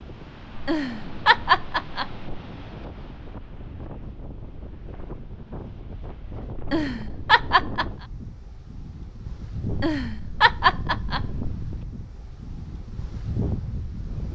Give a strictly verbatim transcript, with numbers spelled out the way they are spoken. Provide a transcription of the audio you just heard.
(no speech)